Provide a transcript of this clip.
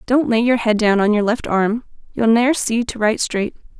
Don't lay your head down on your left arm. You'll ne'er see to write straight.